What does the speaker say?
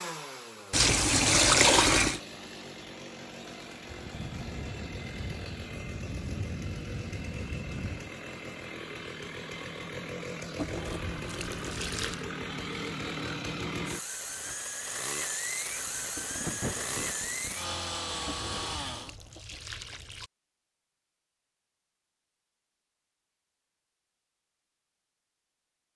(no speech)